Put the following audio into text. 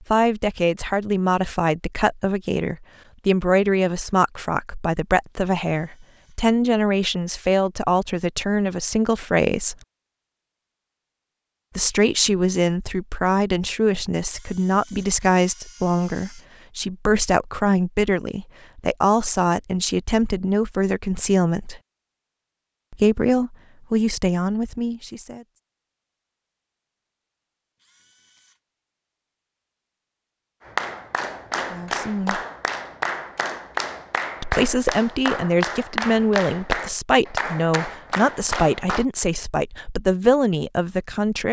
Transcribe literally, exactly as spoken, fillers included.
Five decades hardly modified the cut of a gaiter, the embroidery of a smock frock by the breadth of a hair. Ten generations failed to alter the turn of a single phrase. The strait she was in through pride and shrewishness could not be disguised longer. She burst out crying bitterly. They all saw it, and she attempted no further concealment. "Gabriel, will you stay on with me?" she said. Soon. The place is empty, and there's gifted men willing, but the spite, no, not the spite, I didn't say spite, but the villainy of the country